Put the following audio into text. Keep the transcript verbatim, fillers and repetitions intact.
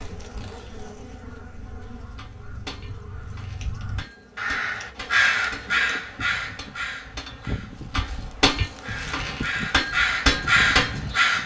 (no speech)